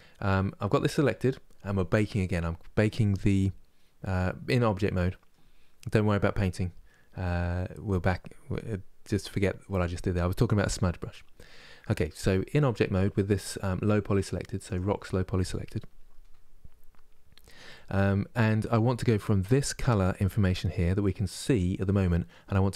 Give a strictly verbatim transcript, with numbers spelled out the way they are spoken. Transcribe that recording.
Um, I've got this selected and we're baking again. I'm baking the uh, in object mode. Don't worry about painting. Uh, we're back. We're, just forget what I just did there. I was talking about a smudge brush. Okay, so in object mode with this um, low poly selected, so rocks low poly selected. Um, and I want to go from this color information here that we can see at the moment, and I want